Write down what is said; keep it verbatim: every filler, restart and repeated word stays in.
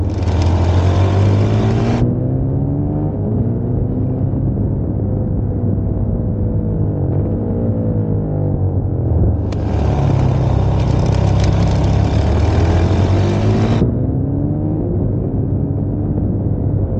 (no speech)